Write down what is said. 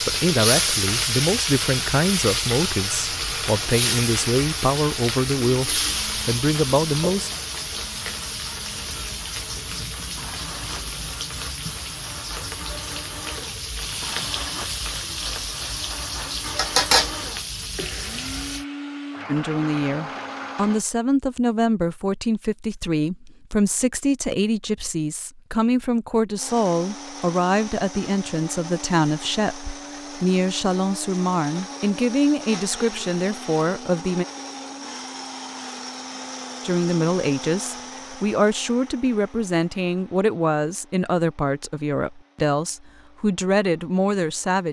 but indirectly the most different kinds of motives, obtain in this way power over the will and bring about the most during the year. On the 7th of November 1453, from 60 to 80 gypsies, coming from Court de Sol, arrived at the entrance of the town of Chepe, near Chalon-sur-Marne. In giving a description, therefore, of the during the Middle Ages, we are sure to be representing what it was in other parts of Europe. Who dreaded more their savage